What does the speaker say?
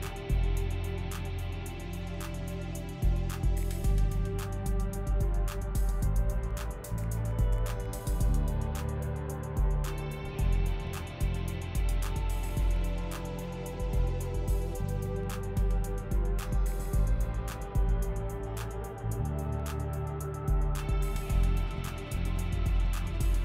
(no speech)